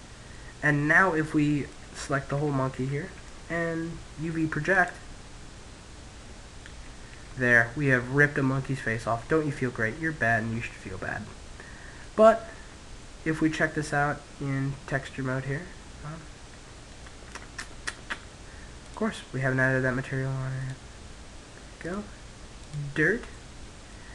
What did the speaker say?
And now if we select the whole monkey here and UV project, there, we have ripped a monkey's face off. Don't you feel great? You're bad and you should feel bad. But if we check this out in texture mode here, of course we haven't added that material on it. Go. Dirt.